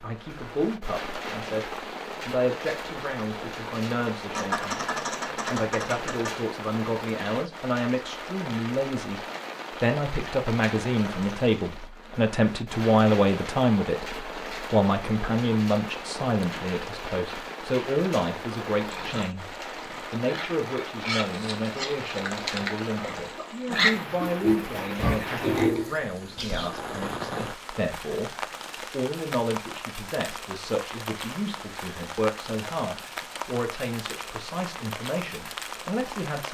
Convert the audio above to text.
I keep a bullpup, I said, and I object to rouse because my nerves are shaking, and I get up at all sorts of ungodly hours, and I am extremely lazy. Then I picked up a magazine from the table, and attempted to while away the time with it, while my companion munched silently at his toast. So all life is a great chain, the nature of which is known whenever we are shown a single link of it. You do violin playing in a category of rouse, he asked anxiously. Therefore, all the knowledge which he possessed was such as would be useful to him, work so hard, or attain such precise information, unless he had